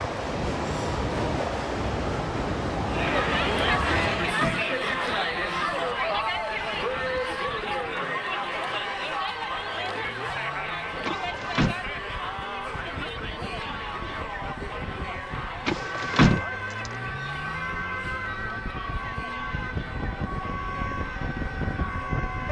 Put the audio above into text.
(no speech)